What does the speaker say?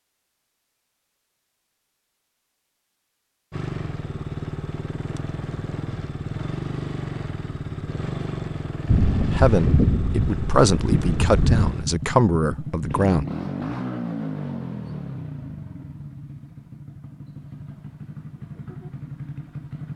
Heaven, it would presently be cut down as a cumberer of the ground.